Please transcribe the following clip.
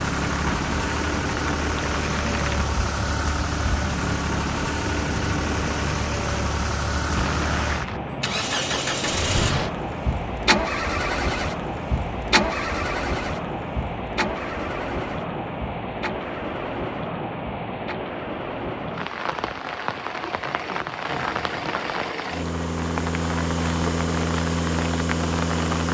(no speech)